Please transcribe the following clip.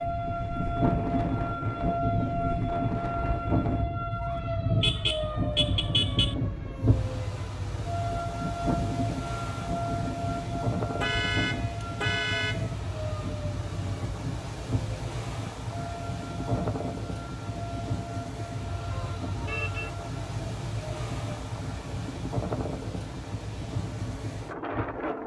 (no speech)